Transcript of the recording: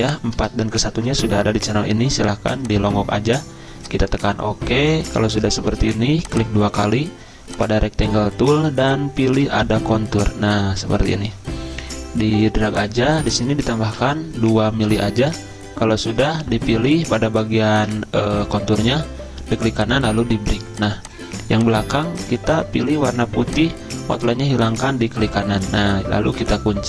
ya, 4 dan ke-1-nya sudah ada di channel ini. Silahkan dilongok aja, kita tekan OK. Kalau sudah seperti ini, klik 2 kali pada rectangle tool dan pilih ada kontur. Nah, seperti ini. Di drag aja, di sini ditambahkan 2 mili aja. Kalau sudah dipilih pada bagian konturnya, diklik kanan lalu di bring. Nah, yang belakang kita pilih warna putih, outline-nya hilangkan, diklik kanan. Nah, lalu kita kunci.